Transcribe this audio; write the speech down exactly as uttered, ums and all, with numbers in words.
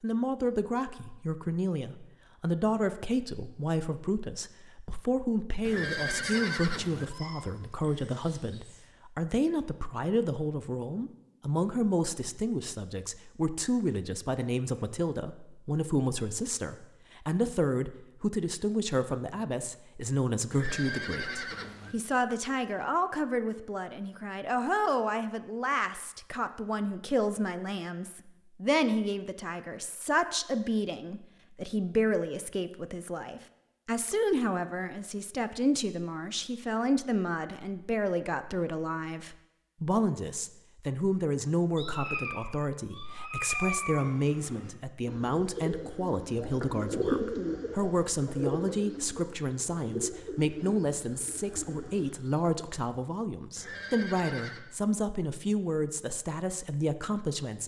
and the mother of the Gracchi, your Cornelia, and the daughter of Cato, wife of Brutus, before whom pale the austere virtue of the father and the courage of the husband, are they not the pride of the whole of Rome? Among her most distinguished subjects were two religious by the names of Matilda, one of whom was her sister, and the third, who to distinguish her from the abbess, is known as Gertrude the Great. He saw the tiger all covered with blood, and he cried, "Oh-ho, I have at last caught the one who kills my lambs." Then he gave the tiger such a beating that he barely escaped with his life. As soon, however, as he stepped into the marsh, he fell into the mud and barely got through it alive. Bollandus, than whom there is no more competent authority, expressed their amazement at the amount and quality of Hildegard's work. Her works on theology, scripture, and science make no less than six or eight large octavo volumes. The writer sums up in a few words the status and the accomplishments